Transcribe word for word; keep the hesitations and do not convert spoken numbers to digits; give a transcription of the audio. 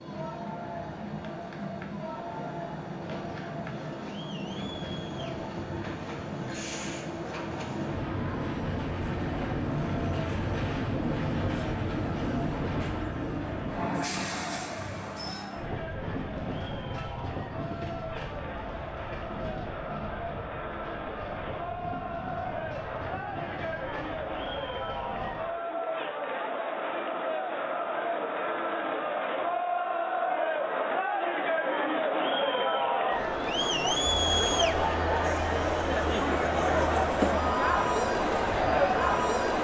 (no speech)